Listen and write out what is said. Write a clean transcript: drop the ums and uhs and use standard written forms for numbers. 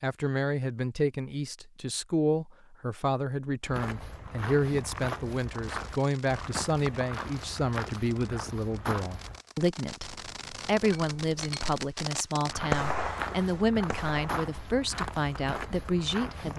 After Mary had been taken east to school, her father had returned, and here he had spent the winters, going back to Sunnybank each summer to be with his little girl. Malignant. Everyone lives in public in a small town, and the womenkind were the first to find out that Brigitte had